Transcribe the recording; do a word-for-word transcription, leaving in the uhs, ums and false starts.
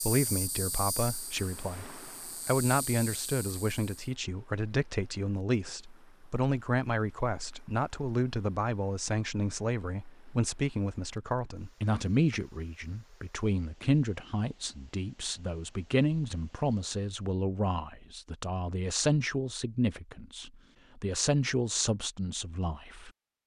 "Believe me, dear papa," she replied, "I would not be understood as wishing to teach you or to dictate to you in the least, but only grant my request not to allude to the Bible as sanctioning slavery when speaking with Mister Carleton." In that immediate region, between the kindred heights and deeps, those beginnings and promises will arise that are the essential significance, the essential substance of life.